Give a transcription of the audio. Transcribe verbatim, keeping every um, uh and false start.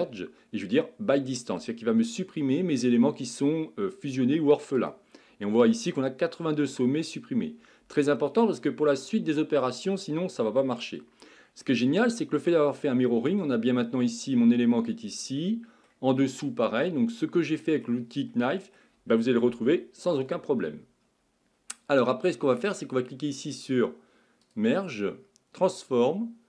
et je vais dire by distance, c'est-à-dire qu'il va me supprimer mes éléments qui sont euh, fusionnés ou orphelins. Et on voit ici qu'on a quatre-vingt-deux sommets supprimés. Très important parce que pour la suite des opérations, sinon ça ne va pas marcher. Ce qui est génial, c'est que le fait d'avoir fait un mirroring, on a bien maintenant ici mon élément qui est ici, en dessous pareil. Donc ce que j'ai fait avec l'outil Knife, ben, vous allez le retrouver sans aucun problème. Alors après, ce qu'on va faire, c'est qu'on va cliquer ici sur Merge, Transform,